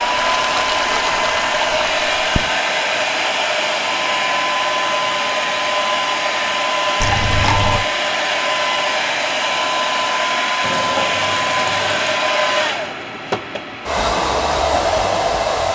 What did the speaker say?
(no speech)